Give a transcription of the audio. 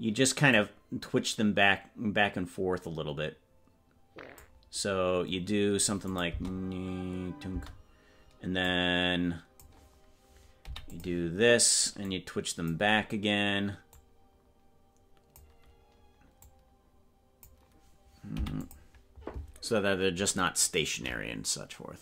you just kind of twitch them back and forth a little bit. So you do something like, and then you do this, and you twitch them back again. So that they're just not stationary and such forth.